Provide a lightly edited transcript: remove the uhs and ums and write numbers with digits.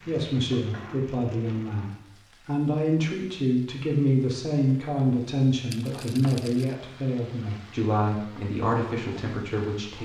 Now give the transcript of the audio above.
Yes, monsieur, replied the young man, and I entreat you to give me the same kind attention that has never yet failed me. July, in the artificial temperature which